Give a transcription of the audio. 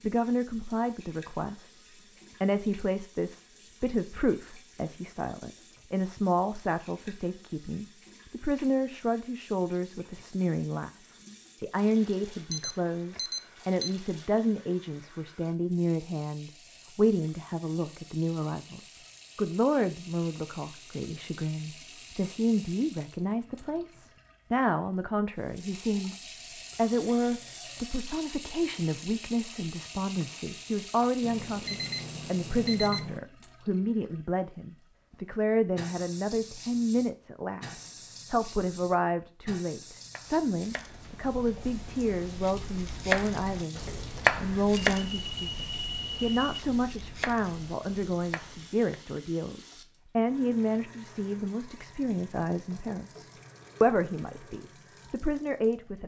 The governor complied with the request, and as he placed this "bit of proof," as he styled it, in a small satchel for safe keeping, the prisoner shrugged his shoulders with a sneering laugh. The iron gate had been closed, and at least a dozen agents were standing near at hand, waiting to have a look at the new arrivals. "Good Lord!" murmured Lecoq, greatly chagrined. "Does he indeed recognize the place?" Now, on the contrary, he seemed, as it were, the personification of weakness and despondency. He was already unconscious, and the prison doctor, who immediately bled him, declared that had another 10 minutes elapsed, help would have arrived too late. Suddenly a couple of big tears welled from his swollen eyelids and rolled down his cheeks. He had not so much as frowned while undergoing the severest ordeals, and he had managed to deceive the most experienced eyes in Paris. Whoever he might be, the prisoner ate with